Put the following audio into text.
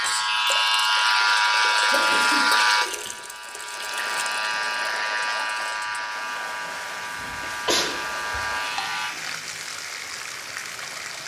(no speech)